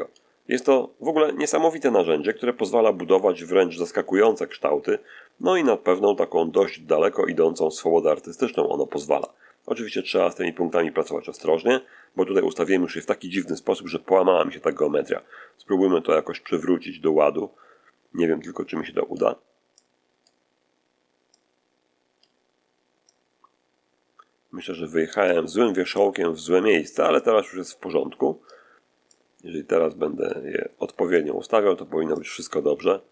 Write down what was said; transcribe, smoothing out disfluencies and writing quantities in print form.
Jest to w ogóle niesamowite narzędzie, które pozwala budować wręcz zaskakujące kształty, no i na pewną taką dość daleko idącą swobodę artystyczną ono pozwala. Oczywiście trzeba z tymi punktami pracować ostrożnie, bo tutaj ustawiłem już je w taki dziwny sposób, że połamała mi się ta geometria. Spróbujmy to jakoś przywrócić do ładu. Nie wiem tylko, czy mi się to uda. Myślę, że wyjechałem złym wierzchołkiem w złe miejsce, ale teraz już jest w porządku. Jeżeli teraz będę je odpowiednio ustawiał, to powinno być wszystko dobrze.